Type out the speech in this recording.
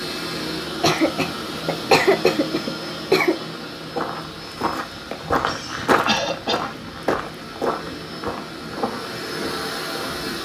(no speech)